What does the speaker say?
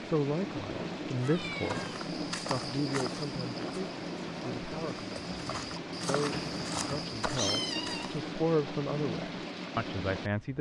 So likewise, in this course, Dr. Deviate sometimes speaks through the power connection, though not compelled to swerve some other way. Much as I fancy